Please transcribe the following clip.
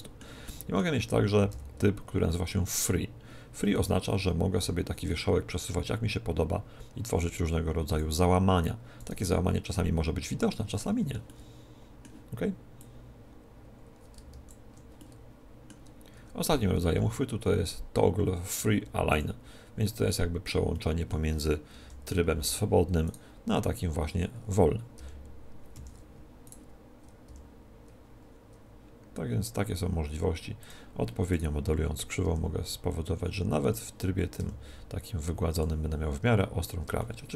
I mogę mieć także typ, który nazywa się free. Free oznacza, że mogę sobie taki wierzchołek przesuwać jak mi się podoba i tworzyć różnego rodzaju załamania. Takie załamanie czasami może być widoczne, czasami nie. Ok? Ostatnim rodzajem uchwytu to jest toggle free align, więc to jest jakby przełączenie pomiędzy trybem swobodnym na takim właśnie wolnym. Tak więc takie są możliwości. Odpowiednio modelując krzywą mogę spowodować, że nawet w trybie tym takim wygładzonym będę miał w miarę ostrą krawędź.